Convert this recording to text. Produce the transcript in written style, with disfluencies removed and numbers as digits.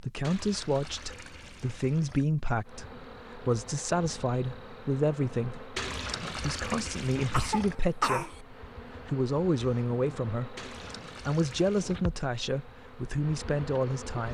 The Countess watched the things being packed, was dissatisfied with everything, was constantly in pursuit of Petya, who was always running away from her, and was jealous of Natasha, with whom he spent all his time.